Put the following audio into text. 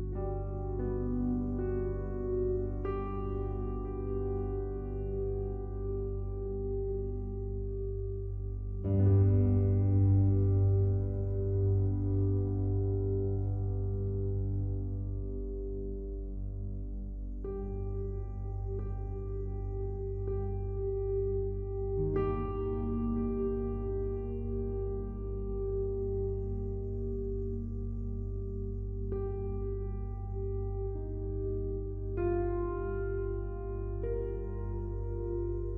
(no speech)